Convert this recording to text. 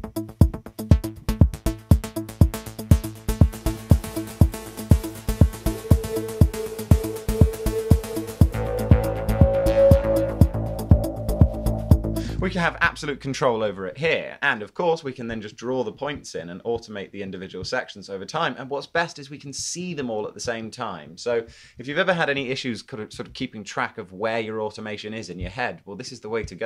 We can have absolute control over it here. And of course, we can then just draw the points in and automate the individual sections over time. And what's best is we can see them all at the same time. So if you've ever had any issues sort of keeping track of where your automation is in your head, well, this is the way to go.